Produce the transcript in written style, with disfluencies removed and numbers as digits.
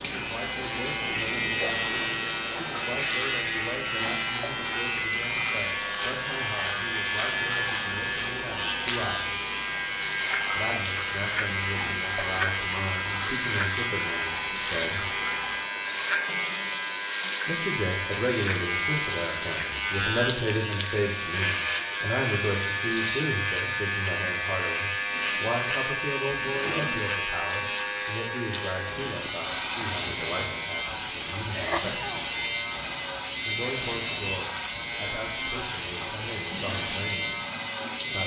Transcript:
Despite their growth, the Germans despite their delay, the last minute of growth began to fade. Personally, however, it was likely that the growth would have lasted. Vladimir then immediately mobilized the mines, seeking a quick advance. But Mr. Dick had regularly insisted on appointments, with a meditative and staid demeanor. "And I am rejoiced to see you too," he said, shaking my hand heartily. "Why, Copperfield, old boy, yes, he has the power, and yet he is glad too, I thought, to see how his wife is happy, and even how affectionate she is." And going towards the door, I passed the person who had come in and saw me plainly.